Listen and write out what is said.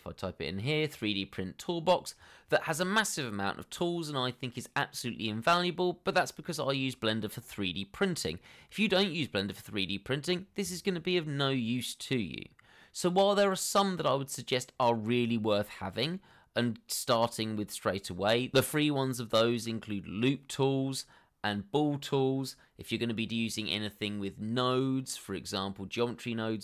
If I type it in here, 3D Print Toolbox, that has a massive amount of tools and I think is absolutely invaluable, but that's because I use Blender for 3D printing. If you don't use Blender for 3D printing, this is going to be of no use to you. So while there are some that I would suggest are really worth having and starting with straight away, the free ones of those include loop tools and ball tools. If you're going to be using anything with nodes, for example geometry nodes,